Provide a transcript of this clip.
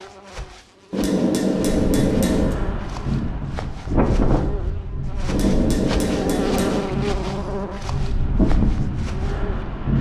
(no speech)